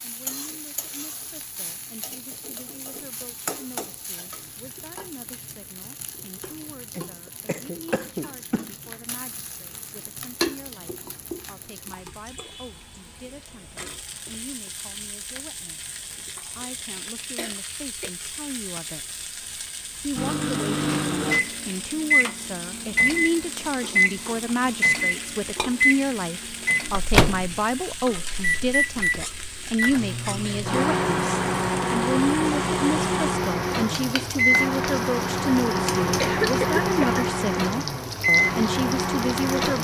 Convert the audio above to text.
And when you looked at Miss Krista, and she was too busy with her boat to notice you, was that another signal? In 2 words, sir, if you need to charge me before the magistrate with attempting your life, I'll take my Bible oath you did attempt it, and you may call me as your witness. I can't look you in the face and tell you of it. He walked away from her. In 2 words, sir, if you mean to charge him before the magistrates with attempting your life, I'll take my Bible oath you did attempt it, and you may call me as your witness. And when you looked at Miss Crystal, and she was too busy with her brooch to notice you, was that another signal? And she was too busy with her